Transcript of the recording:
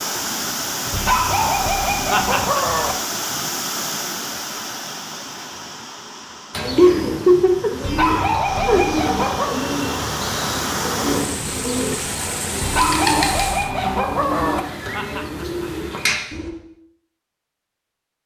(no speech)